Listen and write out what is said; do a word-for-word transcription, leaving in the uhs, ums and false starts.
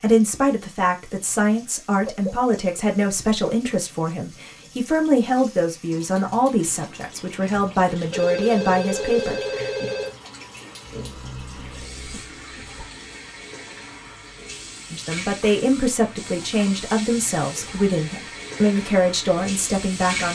and in spite of the fact that science, art, and politics had no special interest for him, he firmly held those views on all these subjects which were held by the majority and by his paper. But they imperceptibly changed of themselves within him. Opening the carriage door and stepping back on